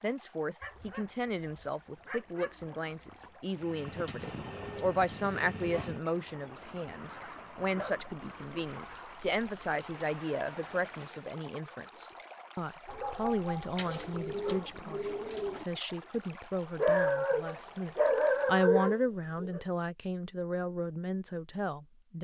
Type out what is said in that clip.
Thenceforth, he contented himself with quick looks and glances, easily interpreted, or by some acquiescent motion of his hands, when such could be convenient, to emphasize his idea of the correctness of any inference. Polly went on to meet his bridge party, because she couldn't throw her down at the last minute. I wandered around until I came to the Railroad Men's Hotel,